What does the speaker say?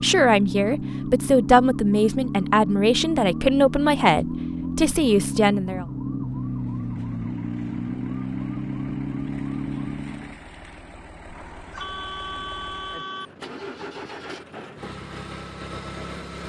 Sure, I'm here, but so dumb with amazement and admiration that I couldn't open my head. To see you standing there.